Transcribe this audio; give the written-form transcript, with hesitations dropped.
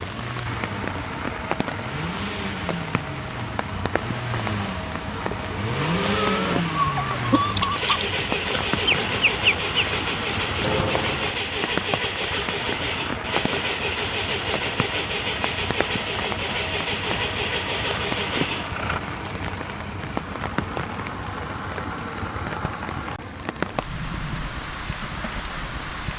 (no speech)